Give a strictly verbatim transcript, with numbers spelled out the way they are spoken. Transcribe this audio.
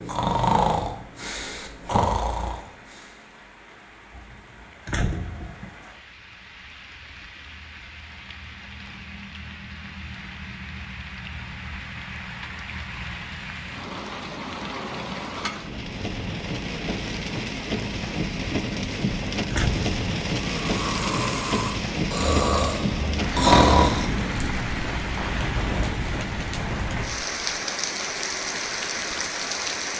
(no speech)